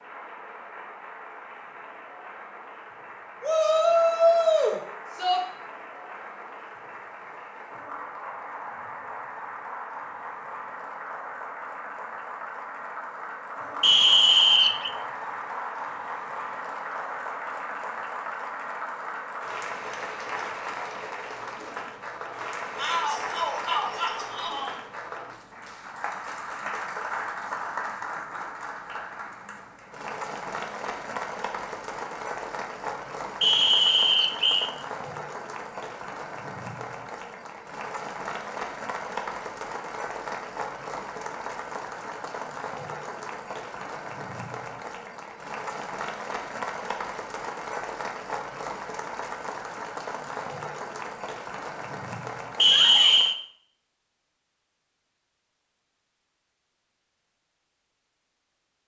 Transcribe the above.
Woo! Sup? Ow, ow, ow, ow, ow.